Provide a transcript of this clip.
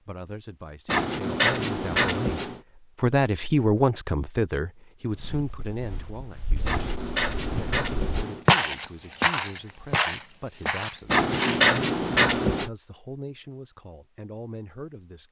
But others advised him to sail without delay, for that if he were once come thither, he would soon put an end to all accusations. To his accusers of present, but his absence, because the whole nation was called, and all men heard of this